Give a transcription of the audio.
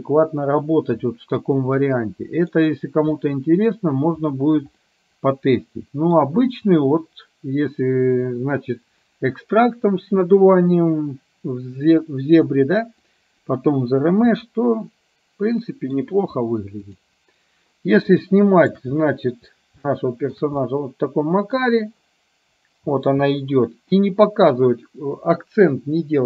адекватно работать вот в таком варианте. Это, если кому-то интересно, можно будет потестить. Ну, обычный вот, если, значит, экстрактом с надуванием в зебре, да, потом в ZRemesh, то, в принципе, неплохо выглядит. Если снимать, значит, нашего персонажа вот в таком макаре, вот она идет, и не показывать, акцент не делать